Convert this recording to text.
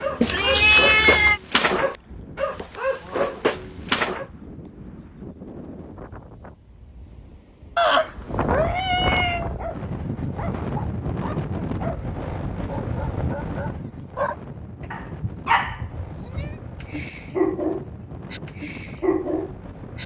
(no speech)